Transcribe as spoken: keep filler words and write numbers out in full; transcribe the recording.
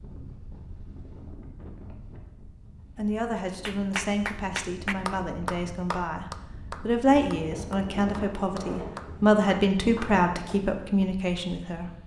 and the other had stood on the same capacity to my mother in days gone by. But of late years, on account of her poverty, mother had been too proud to keep up communication with her.